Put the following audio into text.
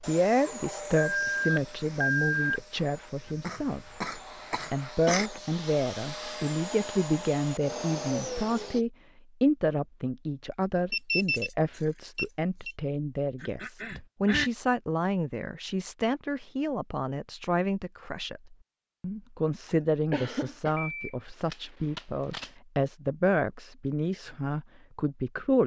Pierre disturbed symmetry by moving a chair for himself, and Berg and Vera immediately began their evening party, interrupting each other in their efforts to entertain their guest. When she sat lying there, she stamped her heel upon it, striving to crush it. Considering the society of such people as the Bergs beneath her could be cruel